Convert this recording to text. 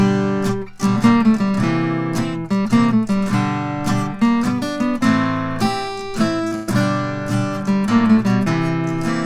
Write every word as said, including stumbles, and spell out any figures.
(no speech)